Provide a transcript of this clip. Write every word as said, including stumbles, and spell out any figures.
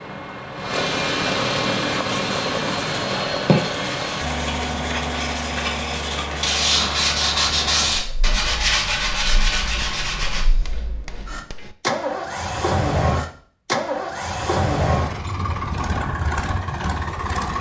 (no speech)